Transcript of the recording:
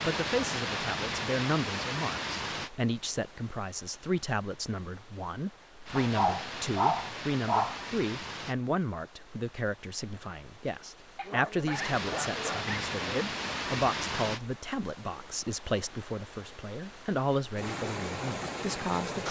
but the faces of the tablets bear numbers or marks, and each set comprises 3 tablets numbered 1, 3 numbered 2, 3 numbered 3, and 1 marked with a character signifying guest. After these tablet sets have been distributed, a box called the tablet box is placed before the first player, and all is ready for the real game. This caused the